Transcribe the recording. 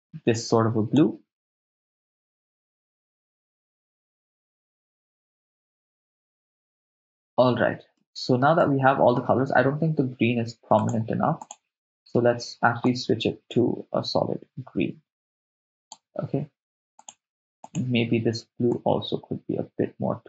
this sort of a blue. All right, so now that we have all the colors, I don't think the green is prominent enough. So let's actually switch it to a solid green. Okay, maybe this blue also could be a bit more